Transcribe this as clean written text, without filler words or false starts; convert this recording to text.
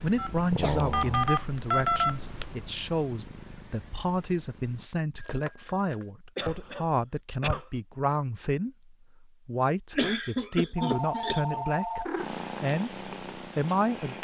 When it branches out in different directions, it shows that parties have been sent to collect firewood. Hard that cannot be ground thin, white if steeping will not turn it black, and am I a